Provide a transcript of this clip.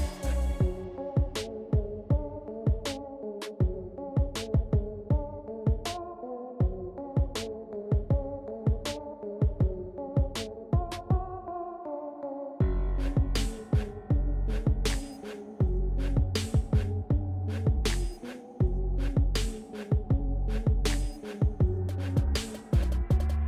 (no speech)